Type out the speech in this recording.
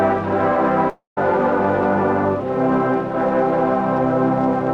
(no speech)